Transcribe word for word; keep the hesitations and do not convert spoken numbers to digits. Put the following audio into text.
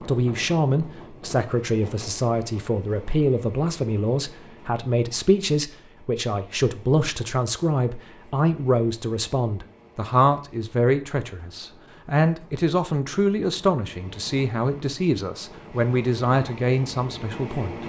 W. Sharman, Secretary of the Society for the Repeal of the Blasphemy Laws, had made speeches which I should blush to transcribe, I rose to respond. The heart is very treacherous, and it is often truly astonishing to see how it deceives us when we desire to gain some special point.